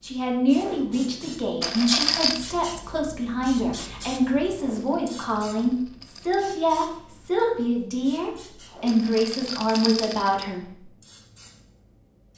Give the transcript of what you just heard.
She had nearly reached the gate when she heard steps close behind her and Grace's voice calling, "Sylvia, Sylvia dear," and Grace's arm was about her.